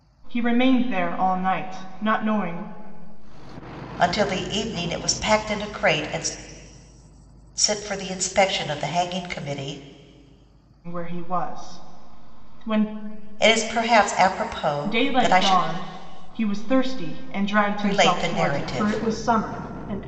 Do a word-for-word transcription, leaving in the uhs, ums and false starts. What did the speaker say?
He remained there all night, not knowing. Until the evening it was packed in a crate and sent for the inspection of the hanging committee. Where he was. When it is perhaps apropos daylight that I dawned, should he was thirsty and dragged himself relate the narrative. It, for it was summer, and